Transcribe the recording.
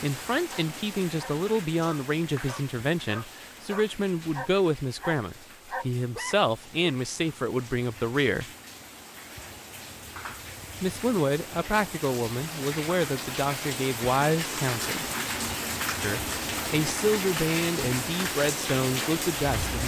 In front and keeping just a little beyond the range of his intervention, Sir Richmond would go with Miss Grammont. He himself and Miss Seyffert would bring up the rear. Miss Winwood, a practical woman, was aware that the doctor gave wise counsel. A silver band and deep red stones looked the best of